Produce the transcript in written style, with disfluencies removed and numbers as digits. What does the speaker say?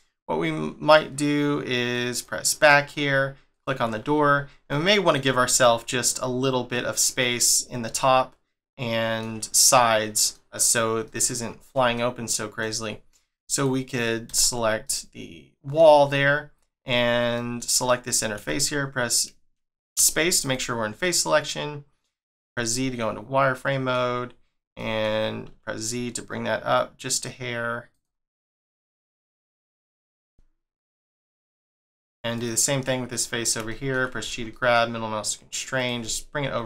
what we might do is press back here, click on the door, and we may want to give ourselves just a little bit of space in the top and sides so this isn't flying open so crazily. So we could select the wall there and select this interface here, press space to make sure we're in face selection, press Z to go into wireframe mode, and press Z to bring that up just a hair. And do the same thing with this face over here, press G to grab, middle mouse to constrain, just bring it over